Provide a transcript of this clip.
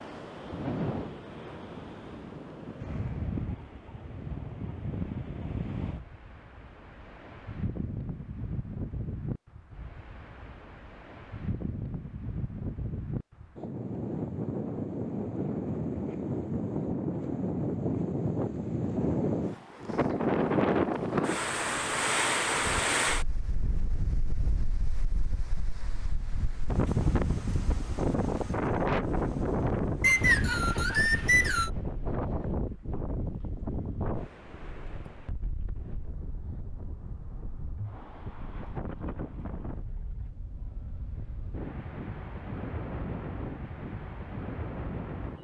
(no speech)